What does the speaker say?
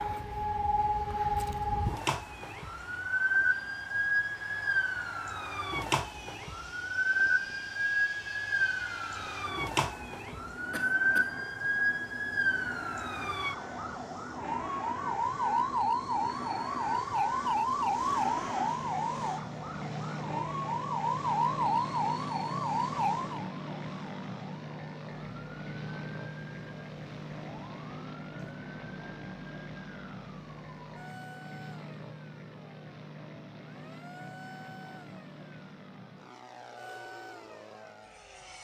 (no speech)